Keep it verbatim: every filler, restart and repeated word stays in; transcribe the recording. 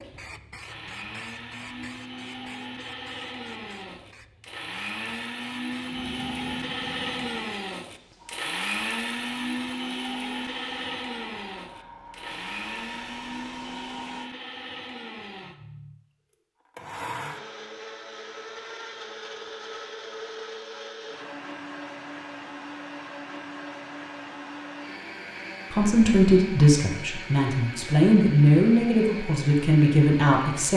Concentrated discharge. Manton explained that no negative or positive can be given out except